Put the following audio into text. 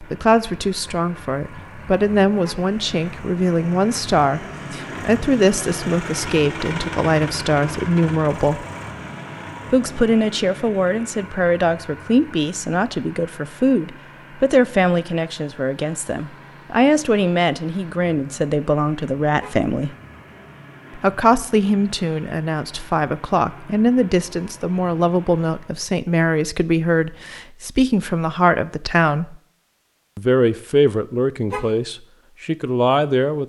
The clouds were too strong for it, but in them was one chink, revealing one star, and through this the smoke escaped into the light of stars innumerable. Boogs put in a cheerful word and said prairie dogs were clean beasts and ought to be good for food, but their family connections were against them. I asked what he meant, and he grinned and said they belonged to the rat family. A costly hymn tune announced 5 o'clock, and in the distance the more lovable note of St. Mary's could be heard, speaking from the heart of the town. Very favorite lurking place. She could lie there with